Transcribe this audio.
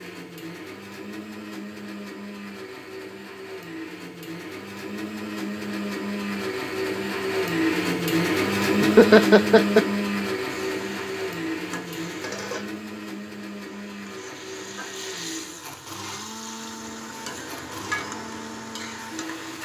(no speech)